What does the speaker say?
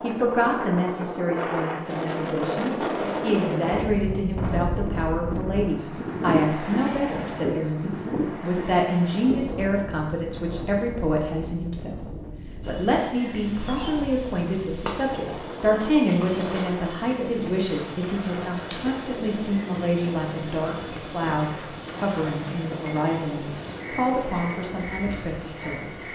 He forgot the necessary slowness of navigation. He exaggerated to himself the power of Milady. "I ask no better," said Aramis, with that ingenious air of confidence which every poet has in himself; "but let me be properly acquainted with the subject." D'Artagnan would have been at the height of his wishes if he had not constantly seen Milady like a dark cloud hovering in the horizon, called upon for some unexpected service.